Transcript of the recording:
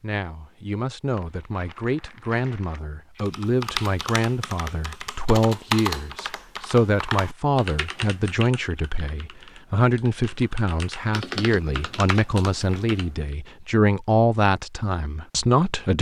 Now, you must know that my great-grandmother outlived my grandfather 12 years, so that my father had the jointure to pay, £150 half yearly on Michaelmas and Lady Day during all that time. It's not a